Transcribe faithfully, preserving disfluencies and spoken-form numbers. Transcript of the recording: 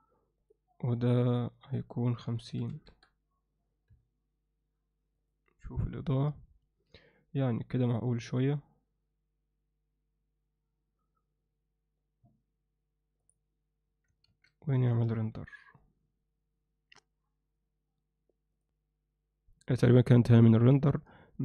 وده هيكون خمسين. شوف الإضاءة يعني كده معقول شوية. ونعمل رندر. تقريبا كانت من الرندر.